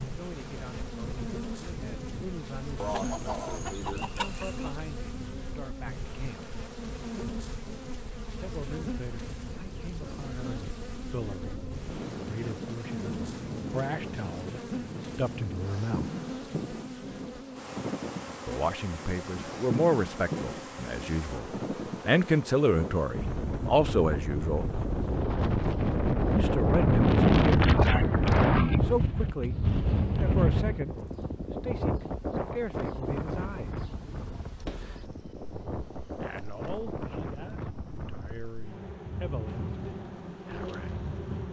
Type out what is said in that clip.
Don't really get on the boat. He just little Vanu We're all says, muscle leaders. "Jump up behind me," and we start back to camp. Several minutes later, I came upon our scullery, made of bushes and crash towels stuffed into her mouth. The washing papers were more respectful, as usual, and conciliatory, also as usual. Mr. Redmond disappeared so quickly that for a second Stacy could scarcely believe his eyes. "That all?" she asked, tiring heavily. "Aaron."